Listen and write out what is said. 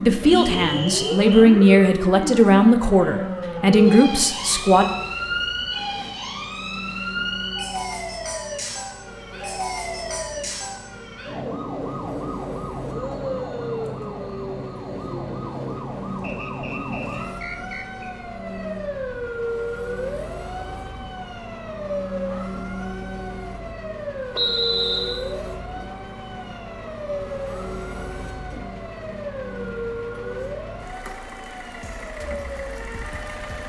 The field hands laboring near had collected around the quarter, and in groups squat.